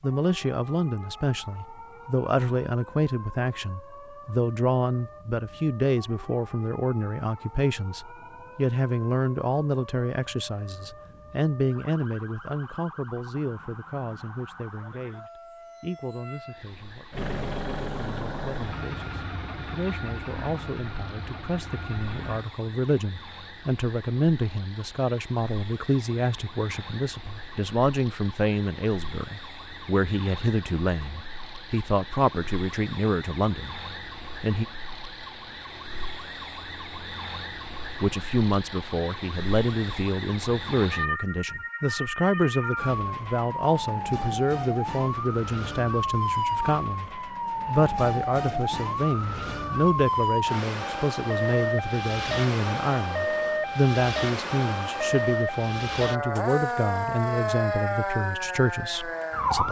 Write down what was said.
The militia of London especially, though utterly unacquainted with action, though drawn but a few days before from their ordinary occupations, yet having learned all military exercises, and being animated with unconquerable zeal for the cause in which they were engaged, equalled on this occasion what forces. The commissioners were also empowered to press the king in the article of religion, and to recommend to him the Scottish model of ecclesiastic worship and discipline. Dislodging from fame in Aylesbury, where he had hitherto lain, he thought proper to retreat nearer to London, and which a few months before he had led into the field in so flourishing a condition. The subscribers of the covenant vowed also to preserve the reformed religion established in the Church of Scotland, but by the artifice of Vane, no declaration more explicit was made with regard to England and Ireland, than that these kingdoms should be reformed according to the word of God and the example of the purest churches.